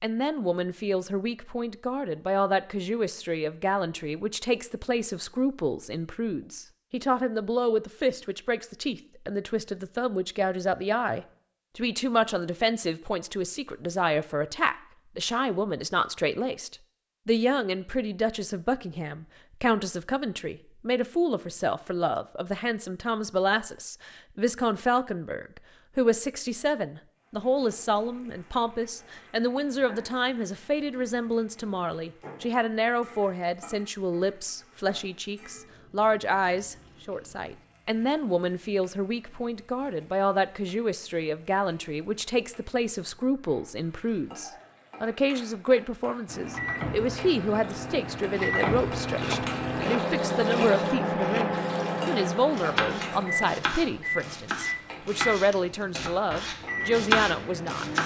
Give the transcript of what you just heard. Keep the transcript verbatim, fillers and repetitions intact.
And then woman feels her weak point guarded by all that casuistry of gallantry which takes the place of scruples in prudes. He taught him the blow with the fist which breaks the teeth, and the twist of the thumb which gouges out the eye. To be too much on the defensive points to a secret desire for attack. The shy woman is not straight-laced. The young and pretty Duchess of Buckingham, Countess of Coventry, made a fool of herself for love of the handsome Thomas Bellasis, Viscount Falconberg, who was sixty-seven. The whole is solemn and pompous, and the Windsor of the time has a faded resemblance to Marley. She had a narrow forehead, sensual lips, fleshy cheeks, large eyes, short sight. And then woman feels her weak point guarded by all that casuistry of gallantry which takes the place of scruples in prudes. On occasions of great performances, it was he who had the stakes driven in and ropes stretched, and who fixed the number of feet for the ring. Woman is vulnerable on the side of pity, for instance, which so readily turns to love. Josiana was not.